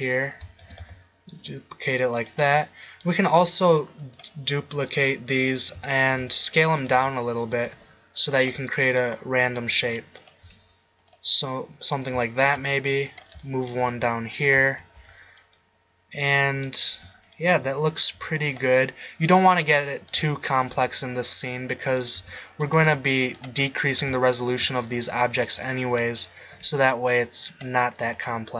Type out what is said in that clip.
here, duplicate it like that. We can also duplicate these and scale them down a little bit so that you can create a random shape. So something like that maybe. Move one down here. And yeah, that looks pretty good. You don't want to get it too complex in this scene because we're going to be decreasing the resolution of these objects anyways, so that way it's not that complex.